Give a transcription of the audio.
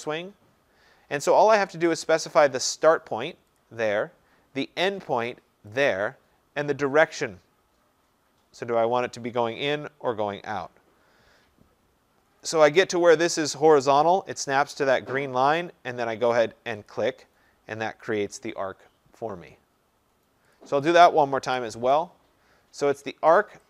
swing. And so all I have to do is specify the start point there, the end point there, and the direction. So do I want it to be going in or going out? So I get to where this is horizontal, it snaps to that green line, and then I go ahead and click, and that creates the arc for me. So I'll do that one more time as well. So it's the arc